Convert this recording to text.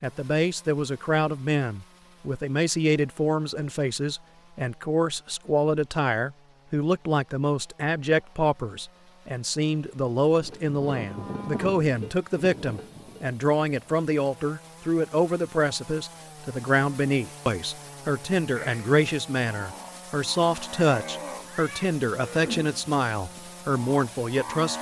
At the base there was a crowd of men, with emaciated forms and faces, and coarse, squalid attire, who looked like the most abject paupers, and seemed the lowest in the land. The Kohen took the victim, and drawing it from the altar, threw it over the precipice to the ground beneath. Her tender and gracious manner, her soft touch, her tender, affectionate smile, her mournful yet trustful